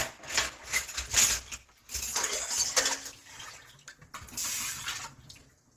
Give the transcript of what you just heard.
(no speech)